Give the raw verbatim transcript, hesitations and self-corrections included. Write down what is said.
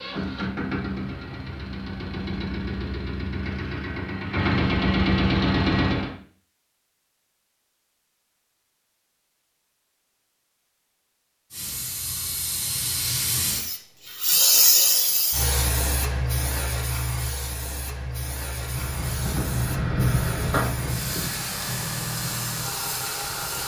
(no speech)